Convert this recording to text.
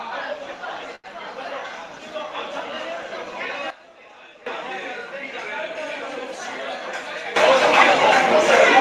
(no speech)